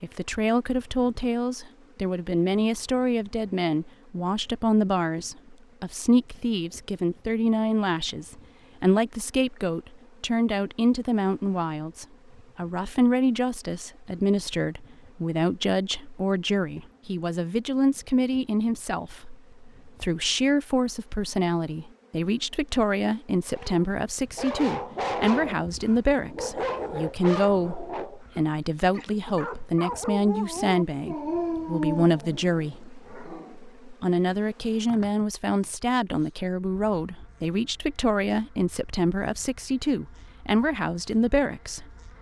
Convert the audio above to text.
If the trail could have told tales, there would have been many a story of dead men washed up on the bars, of sneak thieves given 39 lashes, and like the scapegoat, turned out into the mountain wilds. A rough and ready justice administered without judge or jury. He was a vigilance committee in himself. Through sheer force of personality, they reached Victoria in September of '62 and were housed in the barracks. You can go, and I devoutly hope the next man you sandbag will be one of the jury. On another occasion, a man was found stabbed on the Caribou Road. They reached Victoria in September of '62 and were housed in the barracks.